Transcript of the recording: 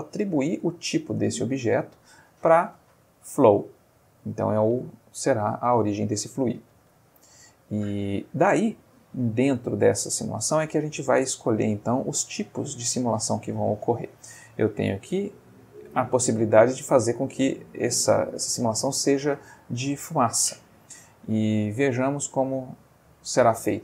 atribuir o tipo desse objeto para flow. Então será a origem desse fluido. E daí, dentro dessa simulação, é que a gente vai escolher então os tipos de simulação que vão ocorrer. Eu tenho aqui a possibilidade de fazer com que essa simulação seja de fumaça. E vejamos como será feito.